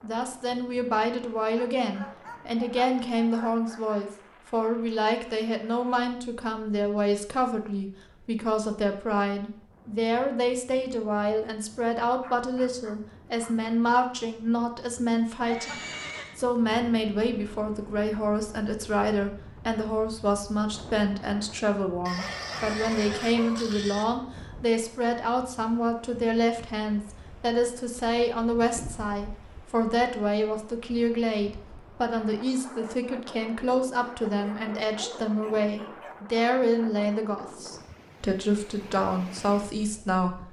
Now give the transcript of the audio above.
Thus then we abided a while again, and again came the hawk's voice, for belike they had no mind to come their ways covertly, because of their pride. There they stayed a while, and spread out but a little, as men marching, not as men fighting. So men made way before the grey horse and its rider, and the horse was much spent and travel-worn. But when they came into the lawn, they spread out somewhat to their left hands, that is to say, on the west side, for that way was the clear glade, but on the east the thicket came close up to them and edged them away. Therein lay the Goths. They drifted down southeast now,